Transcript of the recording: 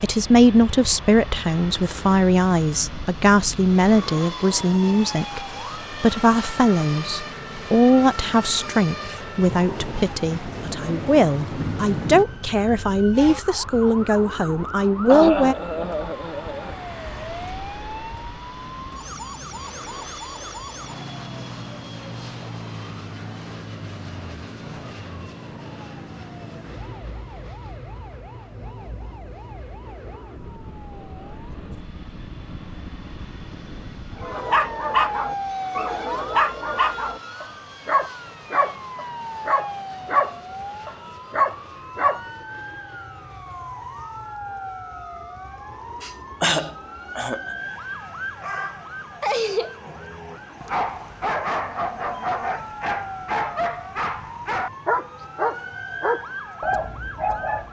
It is made not of spirit tones with fiery eyes, a ghastly melody of grisly music, but of our fellows, all that have strength without pity. But I will. I don't care if I leave the school and go home. I will wear...